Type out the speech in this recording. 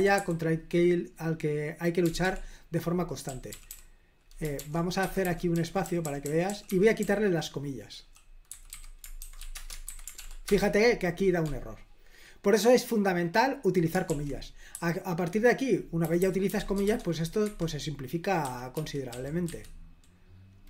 contra el que hay que luchar de forma constante. Vamos a hacer aquí un espacio para que veas y voy a quitarle las comillas. Fíjate que aquí da un error. Por eso es fundamental utilizar comillas. A partir de aquí, una vez ya utilizas comillas, pues esto pues se simplifica considerablemente.